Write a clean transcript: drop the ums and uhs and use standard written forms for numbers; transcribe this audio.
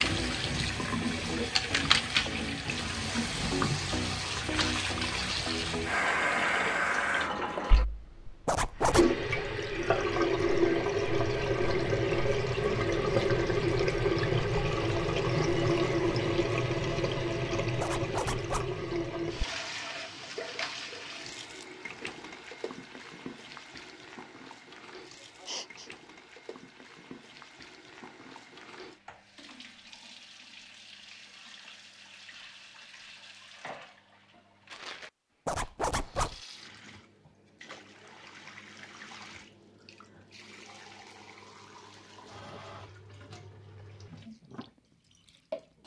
(no speech)